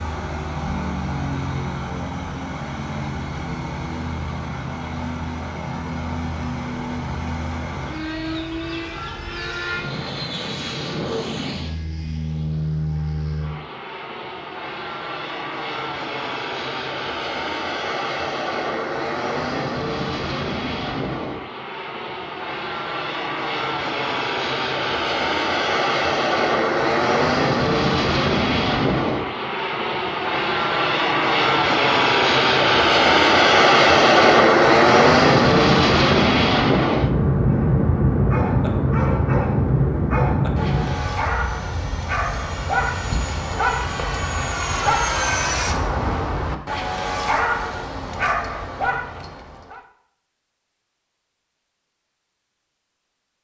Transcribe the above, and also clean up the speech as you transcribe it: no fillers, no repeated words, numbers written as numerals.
(no speech)